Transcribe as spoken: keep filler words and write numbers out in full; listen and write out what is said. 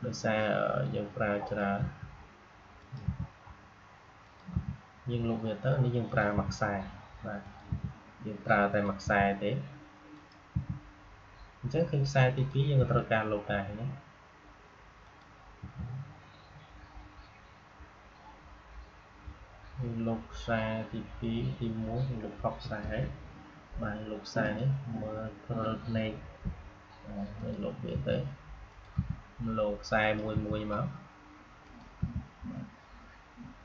để xa dân pra ra nhưng lúc việc tới nếu dân pra mặc xài và dân pra tại mặc xài thế chắc khi sai thì phí dân tra ca lột này nhé lục xa thì phí thì muốn lục học xa ấy mà lục xa ấy mà này lục việc tới lục xa mùi mùi máu